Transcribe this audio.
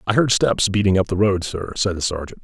"I heard steps beating up the road, sir," said the sergeant.